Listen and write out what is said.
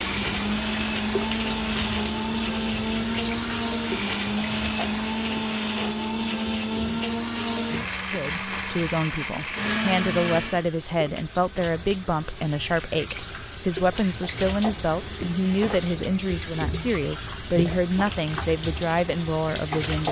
Wood to his own people, hand to the left side of his head, and felt there a big bump and a sharp ache. His weapons were still in his belt, and he knew that his injuries were not serious, but he heard nothing save the drive and roar of the wind